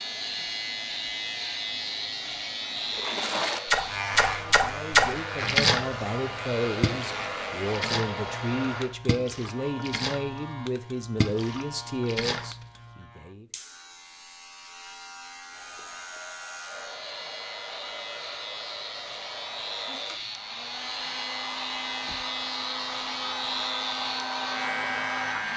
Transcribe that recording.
Watering the tree which bears his lady's name, with his melodious tears he gave.